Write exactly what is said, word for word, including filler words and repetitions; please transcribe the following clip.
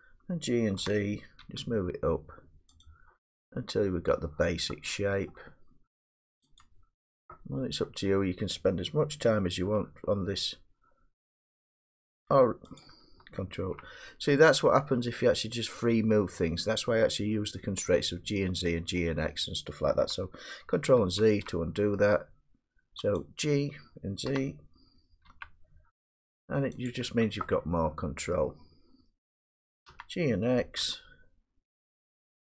and G and Z, just move it up until we've got the basic shape. Well, it's up to you. You can spend as much time as you want on this. Or control. See, that's what happens if you actually just free move things. That's why I actually use the constraints of G and Z and G and X and stuff like that. So control and Z to undo that. So G and Z, and it just means you've got more control. G and X,